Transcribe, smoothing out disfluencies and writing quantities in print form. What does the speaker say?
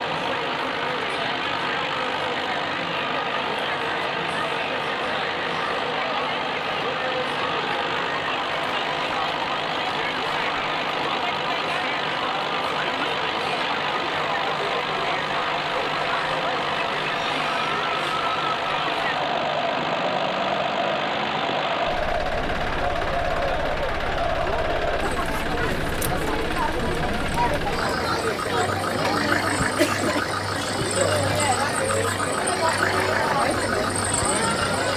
(no speech)